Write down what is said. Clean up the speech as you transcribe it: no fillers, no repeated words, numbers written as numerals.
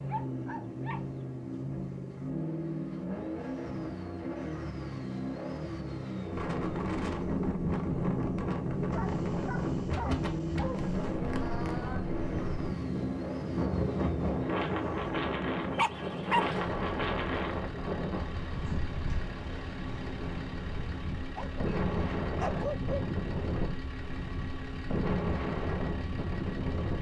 (no speech)